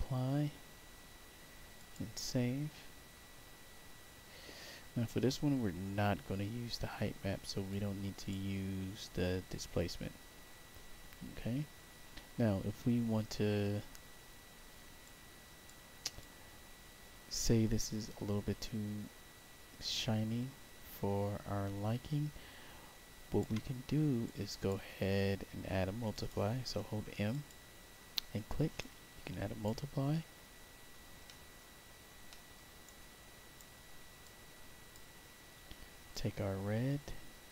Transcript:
apply and save. Now for this one, we're not going to use the height map, so we don't need to use the displacement. Okay. Now if we want to say this is a little bit too shiny for our liking, what we can do is go ahead and add a multiply. So hold M and click. You can add a multiply. Take our red